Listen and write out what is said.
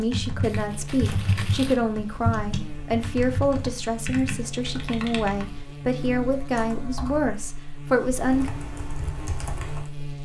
She could not speak, she could only cry, and fearful of distressing her sister she came away. But here with Guy it was worse, for it was